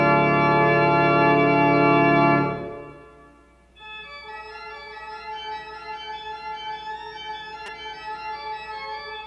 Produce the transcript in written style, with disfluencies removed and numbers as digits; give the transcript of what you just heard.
(no speech)